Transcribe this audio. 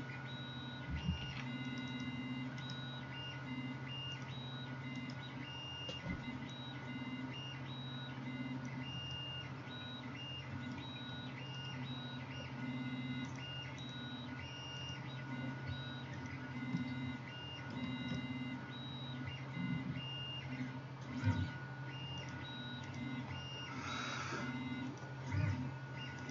(no speech)